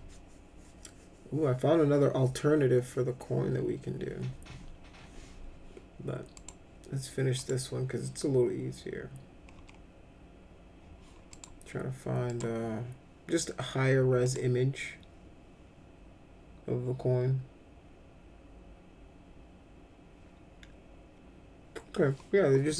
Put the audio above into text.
Ooh, I found another alternative for the coin that we can do. But let's finish this one because it's a little easier. Trying to find just a higher res image of the coin. Okay, yeah, they're just